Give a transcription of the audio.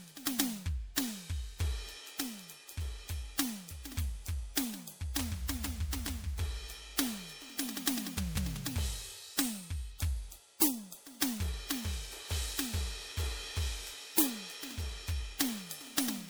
(no speech)